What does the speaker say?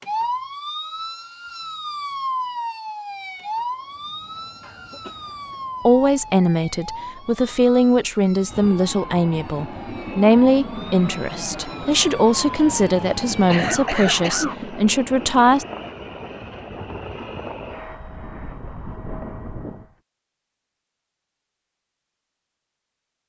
Always animated with a feeling which renders them little amiable, namely, interest. They should also consider that his moments are precious and should retire